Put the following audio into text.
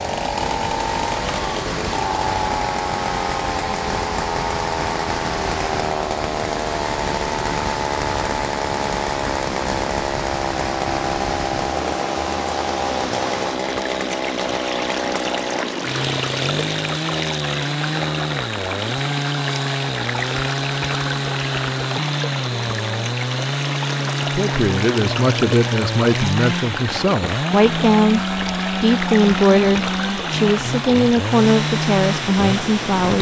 Appropriated as much of it as might be meant for herself. White gown, deeply embroidered, she was sitting in a corner of the terrace behind some flowers.